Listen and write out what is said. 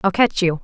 I'll catch you.